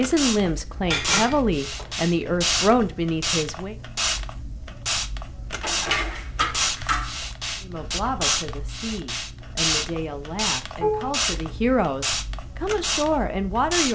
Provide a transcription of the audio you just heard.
His limbs clanked heavily, and the earth groaned beneath his weight. Of lava to the sea, and Medea laughed and called to the heroes, "Come ashore and water your